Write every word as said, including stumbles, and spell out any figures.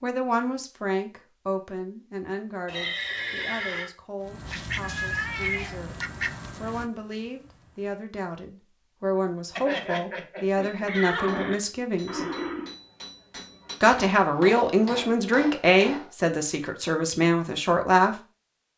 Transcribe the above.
Where the one was frank, open, and unguarded, the other was cold, cautious, and reserved. Where one believed, the other doubted. Where one was hopeful, the other had nothing but misgivings. "Got to have a real Englishman's drink, eh?" said the Secret Service man with a short laugh.